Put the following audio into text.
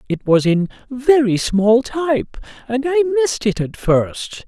It was in very small type, and I missed it at first.